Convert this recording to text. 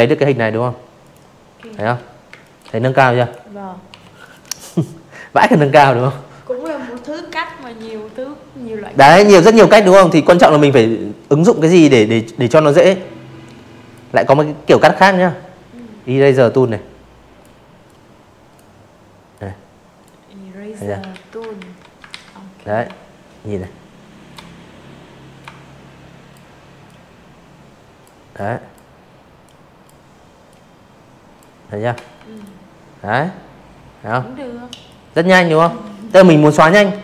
Thấy được cái hình này đúng không? Thấy không? Thấy nâng cao chưa? Vâng. Vãi cả nâng cao đúng không? Cũng là một thứ cách mà nhiều loại. Đấy, rất nhiều cách đúng không? Thì quan trọng là mình phải ứng dụng cái gì để cho nó dễ. Lại có một cái kiểu cắt khác nhá. Eraser tool này. Eraser tool. Okay. Đấy, nhìn này. Đấy. Thấy chưa? Đấy. Thấy không? Rất nhanh đúng không? Tức là mình muốn xóa nhanh.